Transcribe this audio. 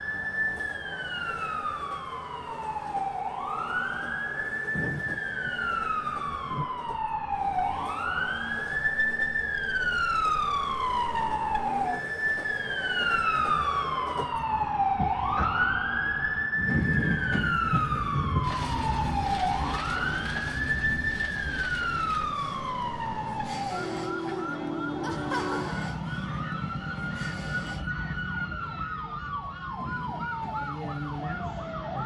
(no speech)